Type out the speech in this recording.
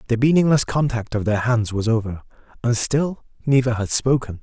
The meaningless contact of their hands was over, and still neither had spoken.